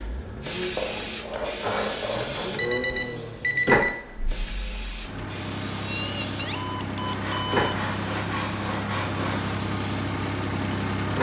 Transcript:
(no speech)